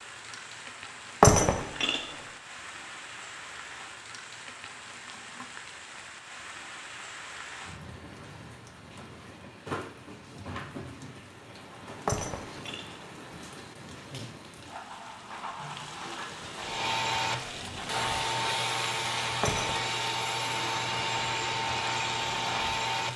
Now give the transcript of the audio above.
(no speech)